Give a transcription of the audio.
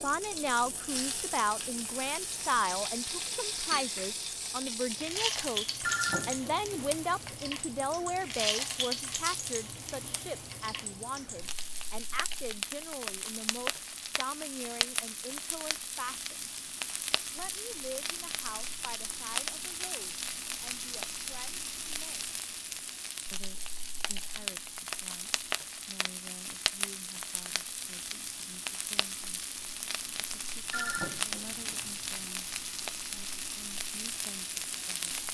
Bonnet now cruised about in grand style and took some prizes on the Virginia coast and then went up into Delaware Bay, where he captured such ships as he wanted and acted generally in the most domineering and insolent fashion. Let me live in a house by the side of the road and be a friend to men. It is encouraged to fly, knowing well if you and her father spoken to me to kill him. Because she thought that her mother was informed, and it became new friendships for her.